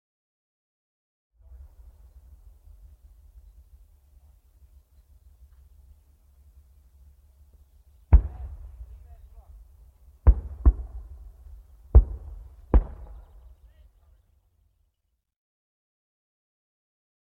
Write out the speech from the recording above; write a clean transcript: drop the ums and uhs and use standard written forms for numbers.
(no speech)